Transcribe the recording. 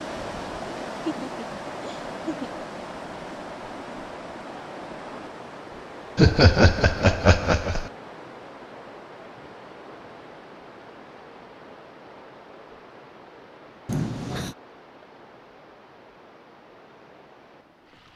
(no speech)